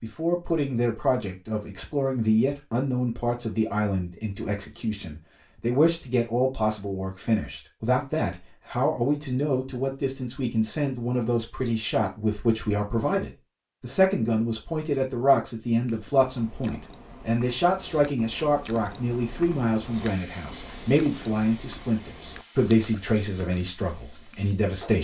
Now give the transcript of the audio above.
Before putting their project of exploring the yet unknown parts of the island into execution, they wish to get all possible work finished. Without that, how are we to know to what distance we can send one of those pretty shot with which we are provided?" The second gun was pointed at the rocks at the end of Flotsam Point, and the shot striking a sharp rock nearly 3 miles from Granite House, made it fly into splinters. Could they see traces of any struggle, any devastation?